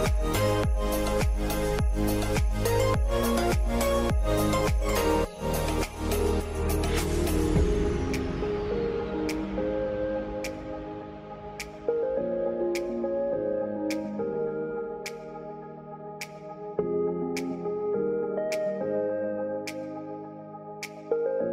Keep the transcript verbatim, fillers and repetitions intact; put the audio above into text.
(no speech)